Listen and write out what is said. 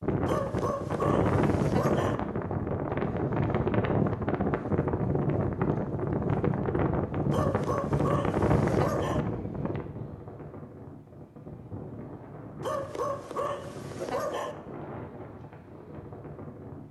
(no speech)